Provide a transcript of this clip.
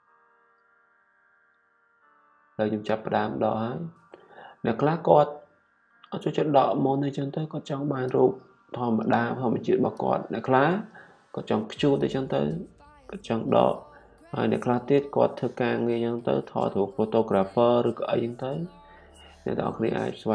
Rồi chúng chấp đám đó ấy. Nè khá có cho chất đọ môn này chân tới có trong bàn rụp thò mà đa thò mà chuyện bảo con nè khá có trong chu tới chân tới có trong đọ nè khá tiết có thực càng nghe chân tới thò thuộc photographer rồi có ấy chân tới nè đó khi ai